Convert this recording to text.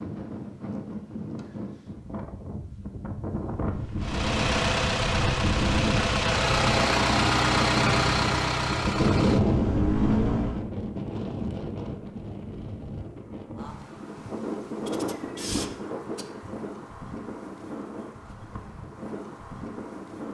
(no speech)